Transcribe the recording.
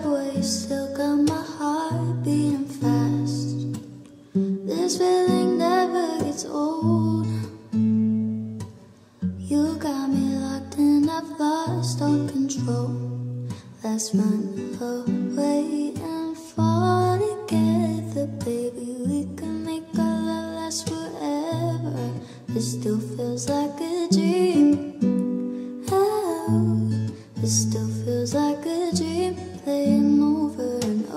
way, still got my heart beating fast. This feeling never gets old. You got me locked and I've lost all control. Let's run away and fall together, baby. We can make our love last forever. It still feels like a dream. Oh, it still feels like a dream playing over and over.